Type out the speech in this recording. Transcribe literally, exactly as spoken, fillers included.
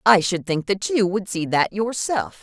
I should think that you would see that yourself.